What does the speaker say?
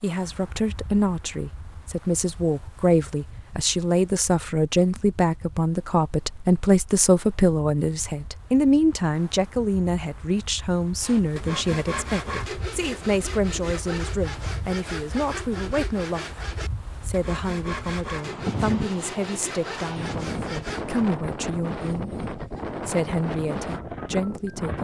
"He has ruptured an artery," said Mrs. Wark gravely, as she laid the sufferer gently back upon the carpet and placed the sofa pillow under his head. In the meantime, Jacquelina had reached home sooner than she had expected. "See if Mace Grimshaw is in his room, and if he is not, we will wait no longer," said the hungry Commodore, thumping his heavy stick down upon the floor. "Come away to your room," said Henrietta, gently taking